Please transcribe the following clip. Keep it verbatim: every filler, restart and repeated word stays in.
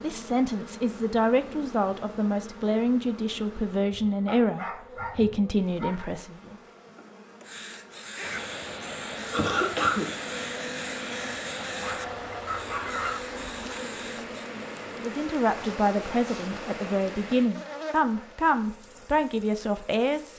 This sentence is the direct result of the most glaring judicial perversion and error, he continued impressively. Was interrupted by the President at the very beginning. Come, come, don't give yourself airs,